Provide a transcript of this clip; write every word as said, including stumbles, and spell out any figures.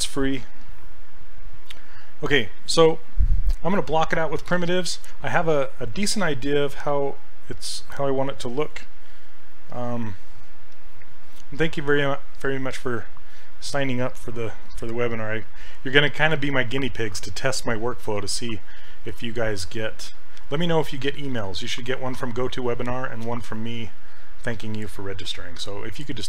it's free. Okay, so I'm going to block it out with primitives. I have a, a decent idea of how it's how I want it to look. Um, thank you very very much for signing up for the for the webinar. I, you're going to kind of be my guinea pigs to test my workflow to see if you guys get. Let me know if you get emails. You should get one from GoToWebinar and one from me thanking you for registering. So if you could just